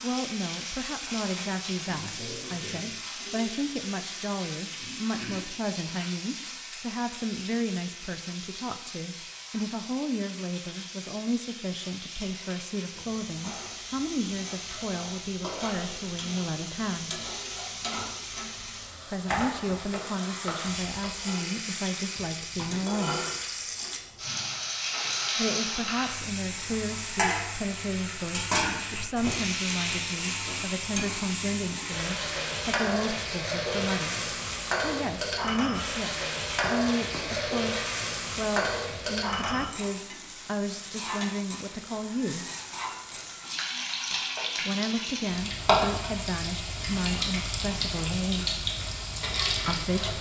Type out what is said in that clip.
Well, no, perhaps not exactly that, I said, but I think it much jollier, much more pleasant, I mean, to have some very nice person to talk to. And if a whole year's labor was only sufficient to pay for a suit of clothing, how many years of toil would be required to win Yoletta's hand? Presently she opened the conversation by asking me if I disliked being alone. But it was perhaps in their clear, sweet, penetrating voice, which sometimes reminded me of a tender-toned Indian girl, that they most differed from others. "Oh, yes, I noticed, yes. Only, of course, well, the fact is, I was just wondering what to call you." When I looked again, the brute had vanished to my inexpressible relief. "A fig